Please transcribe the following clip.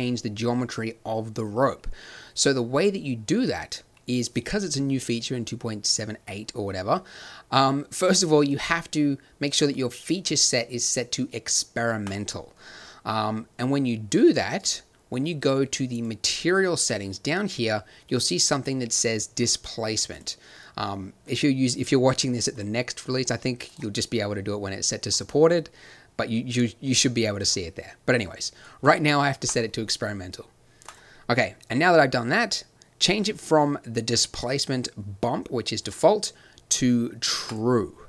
change the geometry of the rope. So the way that you do that is, because it's a new feature in 2.78 or whatever, first of all, you have to make sure that your feature set is set to experimental. And when you do that, when you go to the material settings down here, you'll see something that says displacement. If you're watching this at the next release, I think you'll just be able to do it when it's set to supported, but you should be able to see it there. But anyways, right now I have to set it to experimental. Okay, and now that I've done that, change it from the displacement bump, which is default, to true.